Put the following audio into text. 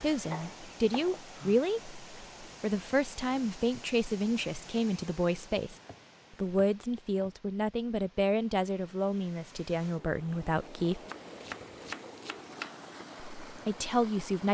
Susan, did you? Really? For the first time, a faint trace of interest came into the boy's face. The woods and fields were nothing but a barren desert of loneliness to Daniel Burton without Keith. I tell you, Susan,